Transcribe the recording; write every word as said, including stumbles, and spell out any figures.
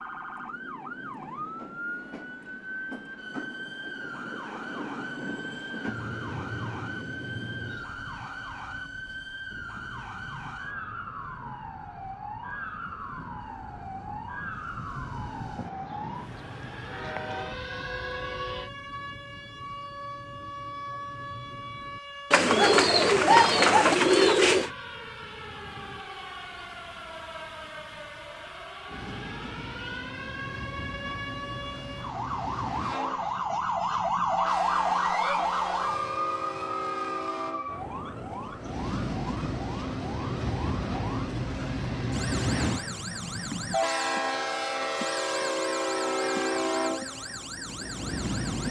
(no speech)